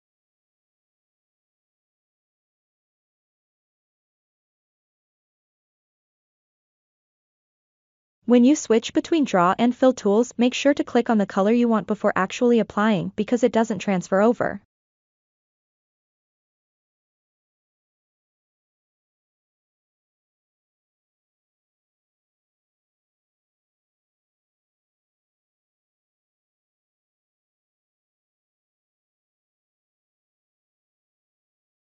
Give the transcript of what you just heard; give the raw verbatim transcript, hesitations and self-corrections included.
When you switch between draw and fill tools, make sure to click on the color you want before actually applying because it doesn't transfer over.